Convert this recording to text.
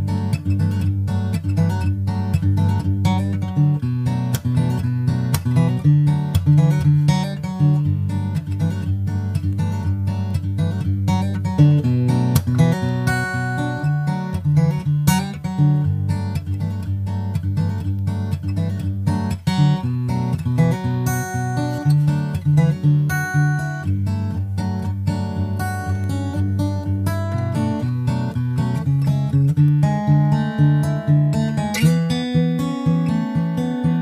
(no speech)